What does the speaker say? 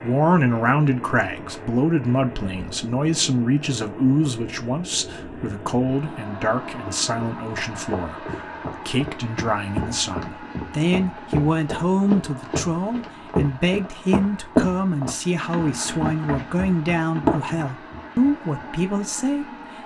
Worn and rounded crags, bloated mudplains, noisome reaches of ooze which once were the cold and dark and silent ocean floor, caked and drying in the sun. Then he went home to the troll and begged him to come and see how his swine were going down to hell. Do what people say,